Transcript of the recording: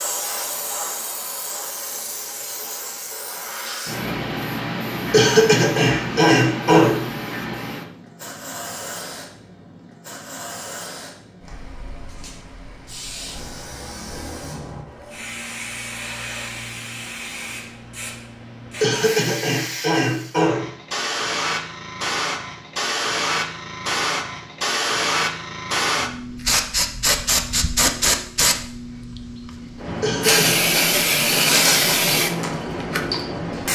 (no speech)